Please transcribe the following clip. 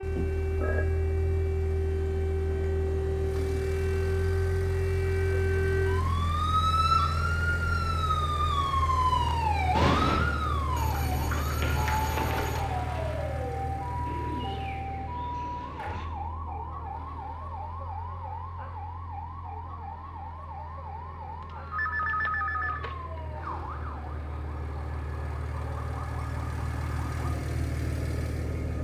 (no speech)